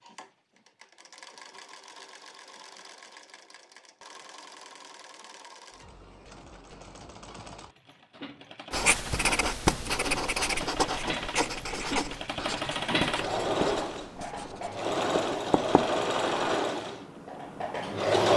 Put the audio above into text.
(no speech)